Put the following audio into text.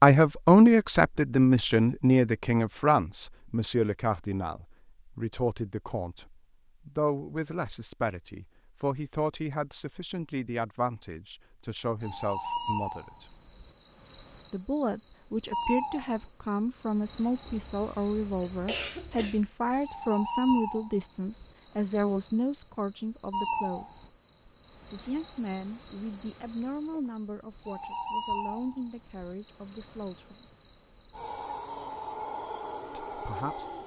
"I have only accepted the mission near the King of France, Monsieur le Cardinal," retorted the Comte, though with less asperity, for he thought he had sufficiently the advantage to show himself moderate. The bullet, which appeared to have come from a small pistol or revolver, had been fired from some little distance, as there was no scorching of the clothes. This young man, with the abnormal number of watches, was alone in the carriage of the slaughterer. Perhaps